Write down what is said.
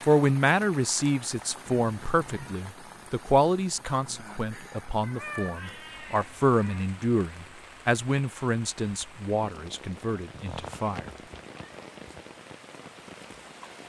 For when matter receives its form perfectly, the qualities consequent upon the form are firm and enduring, as when, for instance, water is converted into fire.